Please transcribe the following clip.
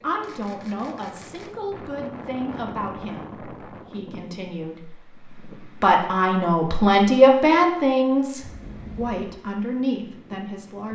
I don't know a single good thing about him," he continued, "but I know plenty of bad things." White underneath than his large